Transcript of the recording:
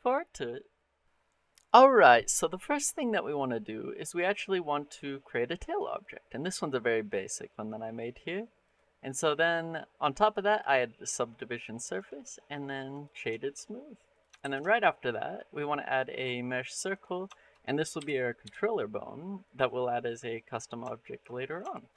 forward to it. Alright, so the first thing that we want to do is we actually want to create a tail object. And this one's a very basic one that I made here. And so then on top of that, I added a subdivision surface and then shaded smooth. And then right after that, we want to add a mesh circle. And this will be our controller bone that we'll add as a custom object later on.